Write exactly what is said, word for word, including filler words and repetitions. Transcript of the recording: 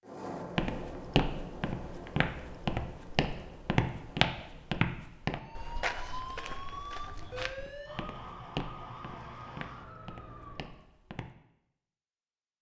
(no speech)